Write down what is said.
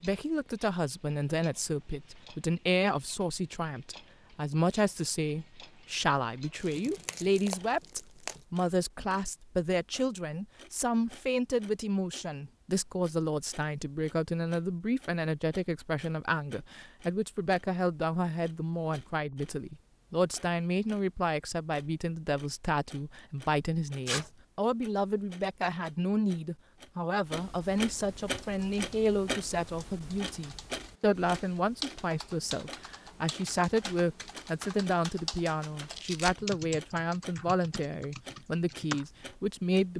Becky looked at her husband and then at Sir Pitt with an air of saucy triumph, as much as to say, "Shall I betray you?" Ladies wept, mothers clasped their children, some fainted with emotion. This caused the Lord Steyne to break out in another brief and energetic expression of anger, at which Rebecca held down her head the more and cried bitterly. Lord Steyne made no reply except by beating the devil's tattoo and biting his nails. Our beloved Rebecca had no need, however, of any such a friendly halo to set off her beauty. She stood laughing once or twice to herself. As she sat at work and sitting down to the piano, she rattled away a triumphant voluntary when the keys, which made the